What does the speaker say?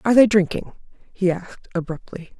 "Are they drinking?" he asked abruptly.